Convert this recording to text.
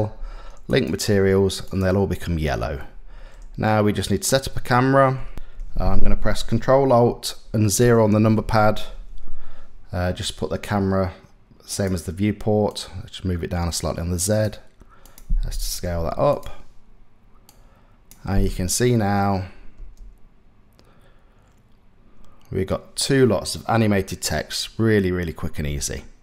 link materials, and they'll all become yellow. Now we just need to set up a camera. I'm going to press Ctrl Alt and 0 on the number pad. Just put the camera same as the viewport. Just move it down slightly on the Z. Let's scale that up. And you can see now we've got 2 lots of animated text, really quick and easy.